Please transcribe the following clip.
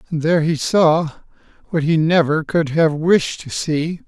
There he saw what he never could have wished to see.